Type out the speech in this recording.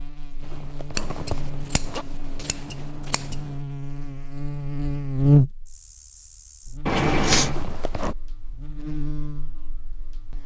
(no speech)